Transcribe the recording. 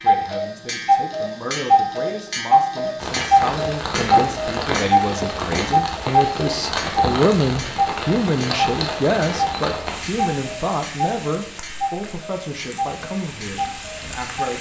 Great heavens, did it take the murder of the greatest Muslim since Saladin to convince people that he wasn't crazy? It was a woman, human in shape, yes, but human in thought, never. Full professorship by coming here. And after I